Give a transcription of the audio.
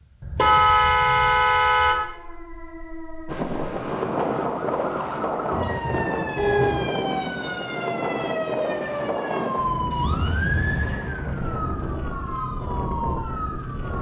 (no speech)